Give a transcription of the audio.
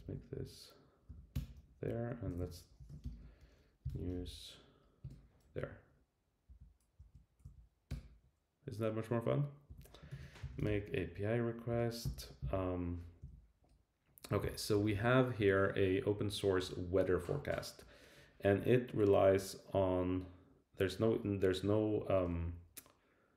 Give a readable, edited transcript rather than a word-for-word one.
make this there, and let's use there. Isn't that much more fun? Make API request. Okay, so we have here a open source weather forecast, and it relies on, there's no